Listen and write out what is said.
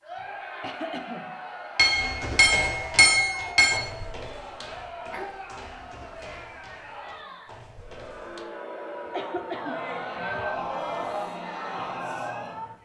(no speech)